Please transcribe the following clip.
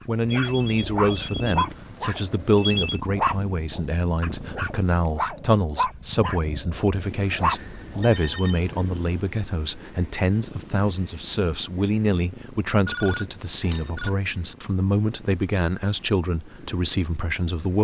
When unusual needs arose for them, such as the building of the great highways and airlines, of canals, tunnels, subways and fortifications, levies were made on the labor ghettos, and tens of thousands of serfs willy-nilly were transported to the scene of operations from the moment they began as children to receive impressions of the world.